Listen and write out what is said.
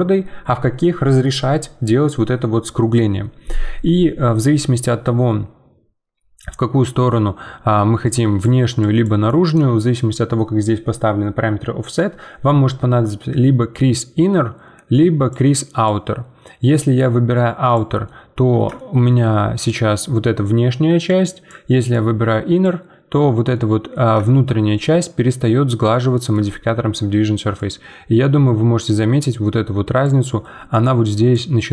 а в каких разрешать делать вот это вот скругление. И в зависимости от того, в какую сторону мы хотим, внешнюю либо наружную, в зависимости от того, как здесь поставлены параметры offset, вам может понадобиться либо crease inner, либо crease outer. Если я выбираю outer, то у меня сейчас вот эта внешняя часть. Если я выбираю inner, то вот эта вот внутренняя часть перестает сглаживаться модификатором Subdivision Surface. И я думаю, вы можете заметить вот эту вот разницу. Она вот здесь начинает